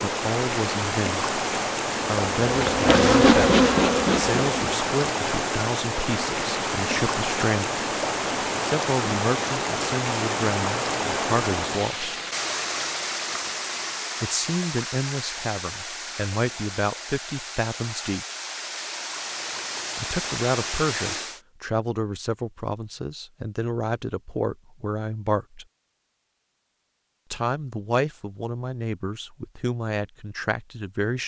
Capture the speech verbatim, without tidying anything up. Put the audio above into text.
but all was in vain. Our endeavors had no effect. The sails were split into a thousand pieces, and the ship was stranded. Several of the merchants and sailors were drowned, and the cargo was lost. It seemed an endless cavern, and might be about fifty fathoms deep. I took the route of Persia, traveled over several provinces, and then arrived at a port where I embarked. At the time, the wife of one of my neighbors, with whom I had contracted a very